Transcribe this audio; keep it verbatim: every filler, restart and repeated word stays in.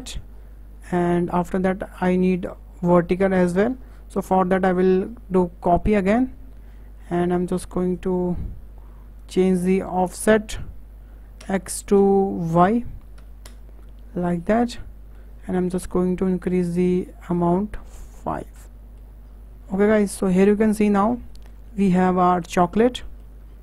and after that I need vertical as well. So for that I will do copy again, and I'm just going to change the offset X to Y like that, and I'm just going to increase the amount five. Okay guys, so here you can see now we have our chocolate.